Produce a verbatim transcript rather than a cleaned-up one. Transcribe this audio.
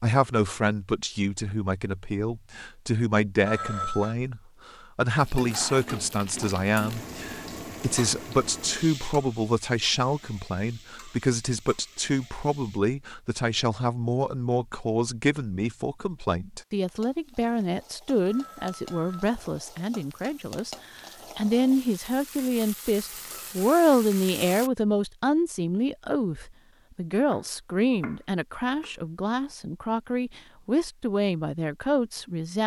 I have no friend but you to whom I can appeal, to whom I dare complain. Unhappily circumstanced as I am, it is but too probable that I shall complain, because it is but too probably that I shall have more and more cause given me for complaint. The athletic baronet stood, as it were, breathless and incredulous, and then his Herculean fist whirled in the air with a most unseemly oath. The girls screamed, and a crash of glass and crockery, whisked away by their coats, resounded